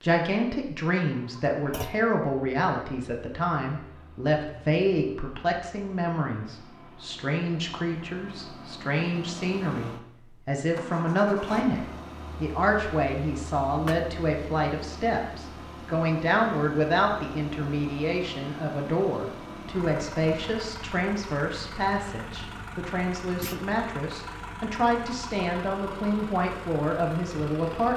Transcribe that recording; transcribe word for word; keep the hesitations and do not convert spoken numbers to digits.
Gigantic dreams that were terrible realities at the time left vague, perplexing memories, strange creatures, strange scenery, as if from another planet. The archway he saw led to a flight of steps, going downward without the intermediation of a door, to a spacious transverse passage. The translucent mattress, and tried to stand on the clean white floor of his little apartment.